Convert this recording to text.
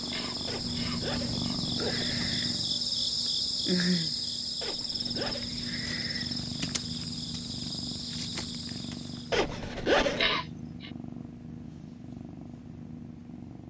(no speech)